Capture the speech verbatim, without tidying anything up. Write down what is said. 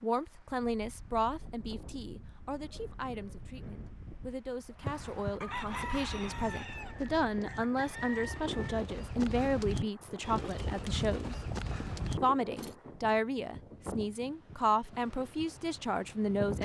Warmth, cleanliness, broth, and beef tea are the chief items of treatment, with a dose of castor oil if constipation is present. The dun, unless under special judges, invariably beats the chocolate at the shows. Vomiting, diarrhea, sneezing, cough, and profuse discharge from the nose